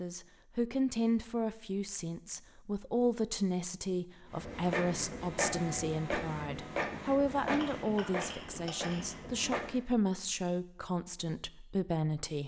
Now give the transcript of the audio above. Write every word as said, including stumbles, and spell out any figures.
who contend for a few cents with all the tenacity of avarice, obstinacy and pride. However, under all these vexations, the shopkeeper must show constant urbanity.